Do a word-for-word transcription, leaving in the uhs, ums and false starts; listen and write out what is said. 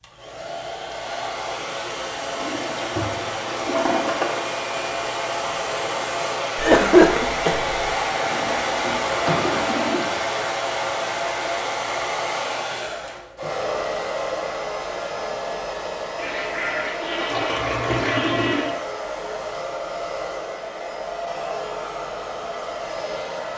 (no speech)